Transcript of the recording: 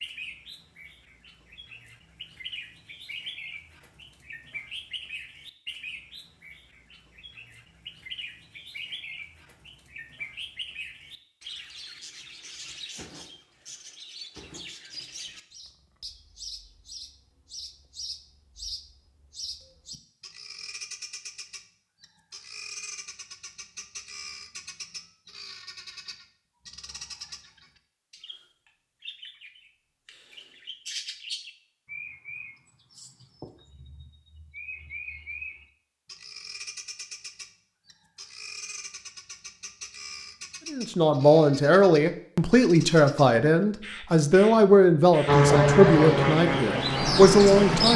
Not voluntarily, completely terrified, and, as though I were enveloped in some turbulent nightmare, was a long time